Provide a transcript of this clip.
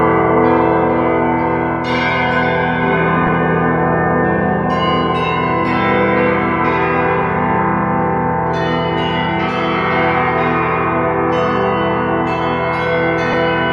(no speech)